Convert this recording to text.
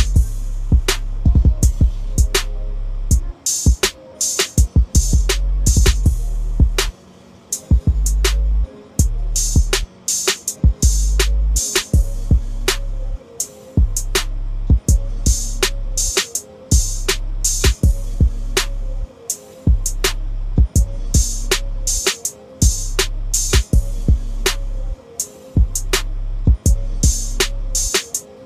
(no speech)